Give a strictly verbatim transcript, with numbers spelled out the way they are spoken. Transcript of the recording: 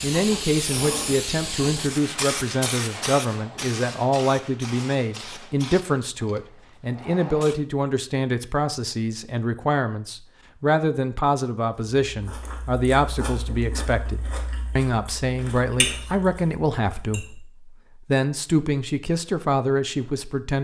In any case in which the attempt to introduce representative government is at all likely to be made, indifference to it, and inability to understand its processes and requirements, rather than positive opposition, are the obstacles to be expected. Sprang up, saying brightly, "I reckon it will have to." Then, stooping, she kissed her father as she whispered tenderly,